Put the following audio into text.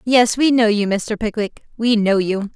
Yes, we know you, Mr. Pickwick. We know you.